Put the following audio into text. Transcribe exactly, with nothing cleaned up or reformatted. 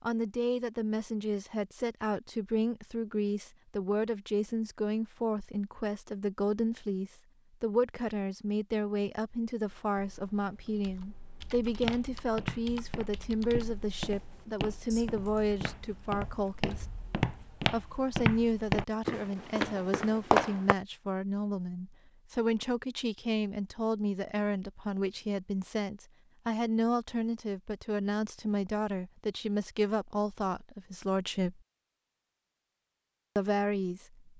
On the day that the messengers had set out to bring through Greece the word of Jason's going forth in quest of the Golden Fleece, the woodcutters made their way up into the forests of Mount Pelion. They began to fell trees for the timbers of the ship that was to make the voyage to far Colchis. Of course I knew that the daughter of an Eta was no fitting match for a nobleman, so when Chokichi came and told me the errand upon which he had been sent, I had no alternative but to announce to my daughter that she must give up all thought of his lordship. Of Ares.